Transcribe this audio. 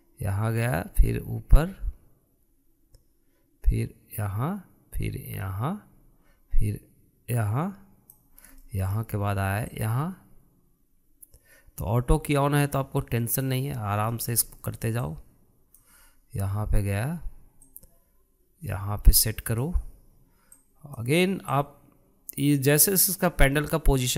यहाँ गया, फिर ऊपर, फिर यहाँ, फिर यहाँ, फिर यहाँ, यहाँ के बाद आया यहाँ। तो ऑटो की ऑन है तो आपको टेंशन नहीं है, आराम से इसको करते जाओ। यहाँ पे गया, यहाँ पे सेट करो। अगेन आप ये जैसे इसका पैडल का पोजीशन